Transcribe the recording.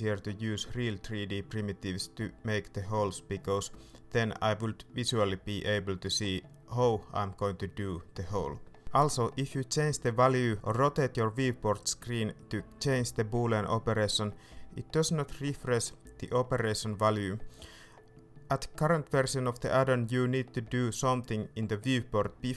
here to use real 3D primitives to make the holes, because then I would visually be able to see how I'm going to do the hole. Also, if you change the value or rotate your viewport screen to change the Boolean operation, it does not refresh the operation value. At current version of the add-on, you need to do something in the viewport